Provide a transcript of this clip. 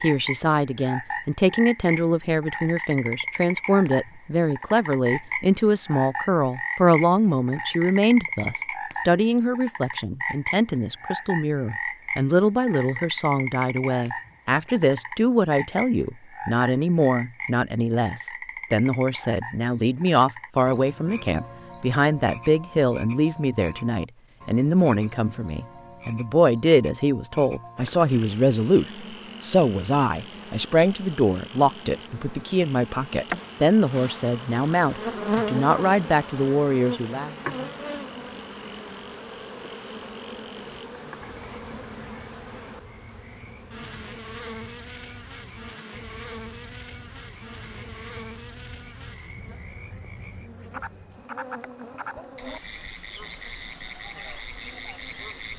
Here she sighed again, and taking a tendril of hair between her fingers, transformed it, very cleverly, into a small curl. For a long moment she remained thus, studying her reflection, intent in this crystal mirror, and little by little her song died away. "After this, do what I tell you, not any more, not any less." Then the horse said, "Now lead me off, far away from the camp, behind that big hill, and leave me there tonight, and in the morning come for me." And the boy did as he was told. I saw he was resolute. So was I. I sprang to the door, locked it, and put the key in my pocket. Then the horse said, "Now mount, but do not ride back to the warriors who laughed."